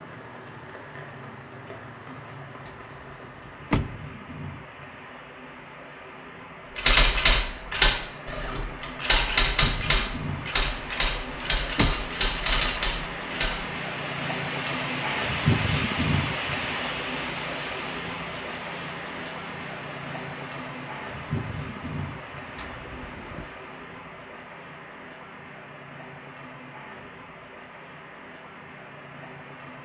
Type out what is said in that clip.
(no speech)